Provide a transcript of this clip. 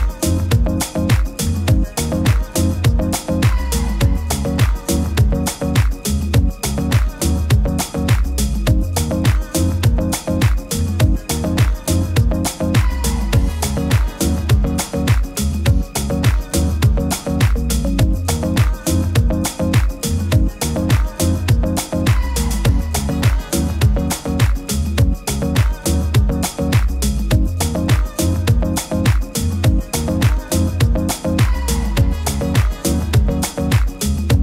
(no speech)